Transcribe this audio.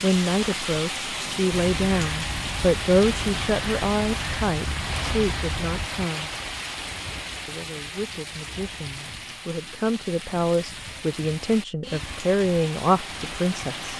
When night approached, she lay down, but though she shut her eyes tight, sleep would not come. There was a wicked magician who had come to the palace with the intention of carrying off the princess.